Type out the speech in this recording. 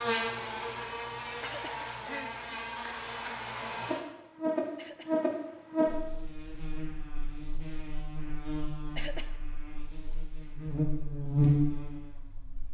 (no speech)